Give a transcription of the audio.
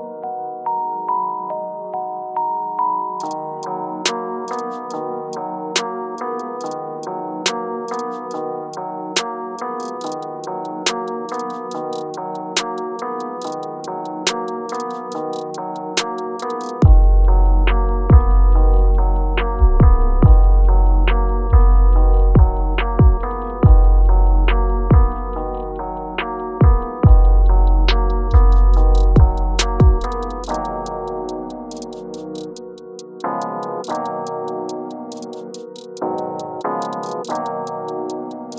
(no speech)